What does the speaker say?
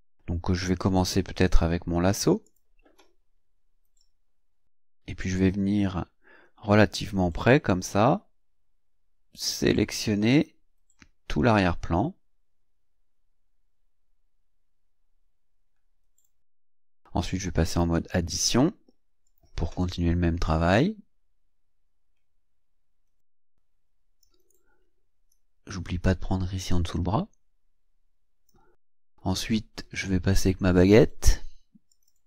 Donc je vais commencer peut-être avec mon lasso. Et puis je vais venir relativement près comme ça, sélectionner tout l'arrière-plan. Ensuite je vais passer en mode addition pour continuer le même travail. J'oublie pas de prendre ici en dessous le bras. Ensuite je vais passer avec ma baguette